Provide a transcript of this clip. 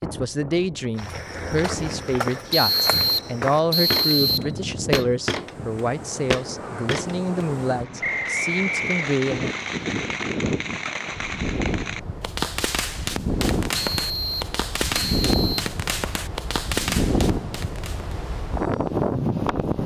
It was the Daydream, Percy's favorite yacht, and all her crew of British sailors, her white sails glistening in the moonlight, seemed to convey